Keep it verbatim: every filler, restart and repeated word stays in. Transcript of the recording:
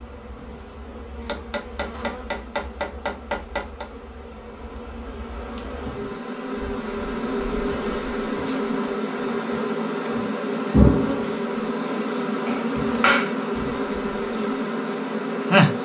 Heh,